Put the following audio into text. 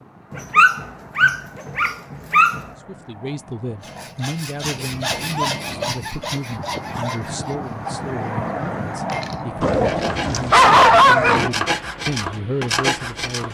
Swiftly raised the lid. Men gathered around and with quick movement and moved slower and slower in movements. He could walk to himself. Then he heard a voice of the fire.